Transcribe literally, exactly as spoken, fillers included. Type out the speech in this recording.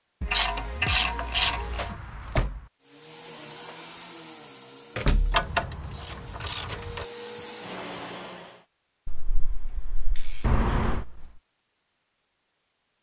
(no speech)